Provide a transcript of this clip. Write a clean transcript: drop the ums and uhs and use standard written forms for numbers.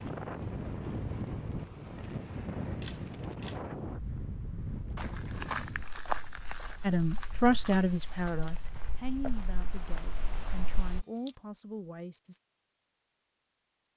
Adam, thrust out of his paradise, hanging about the gate and trying all possible ways to